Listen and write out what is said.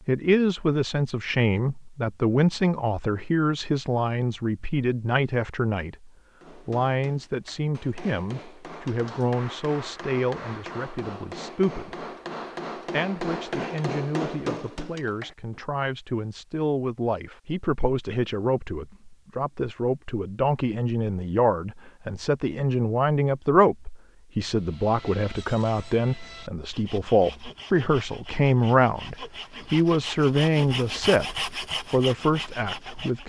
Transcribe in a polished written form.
It is with a sense of shame that the wincing author hears his lines repeated night after night, lines that seem to him to have grown so stale and disreputably stupid, and which the ingenuity of the players contrives to instill with life. He proposed to hitch a rope to it, drop this rope to a donkey engine in the yard, and set the engine winding up the rope. He said the block would have to come out then, and the steeple fall. Rehearsal came round. He was surveying the set for the first act with